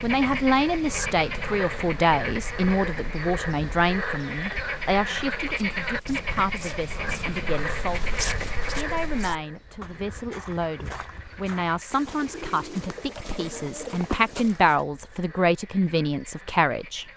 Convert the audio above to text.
When they have lain in this state 3 or 4 days, in order that the water may drain from them, they are shifted into a different part of the vessel and again salted. Here they remain till the vessel is loaded, when they are sometimes cut into thick pieces and packed in barrels for the greater convenience of carriage.